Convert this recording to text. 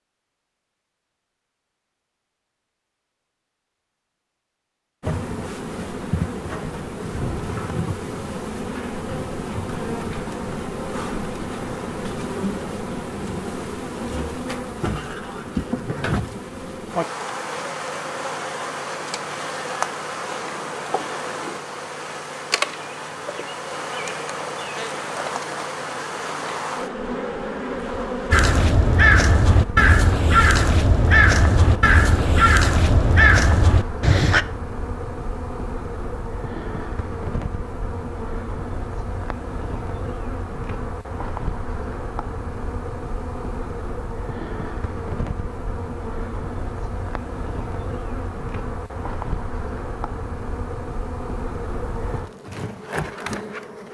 (no speech)